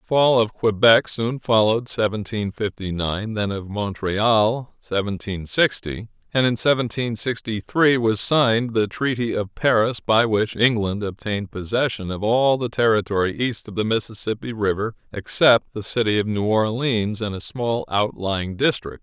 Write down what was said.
Fall of Quebec soon followed 1759, then of Montreal 1760, and in 1763 was signed the Treaty of Paris, by which England obtained possession of all the territory east of the Mississippi River except the city of New Orleans and a small outlying district.